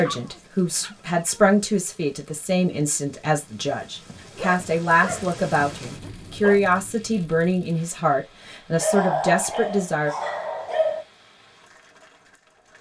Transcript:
sergeant, who had sprung to his feet at the same instant as the judge, cast a last look about him, curiosity burning in his heart, and a sort of desperate desire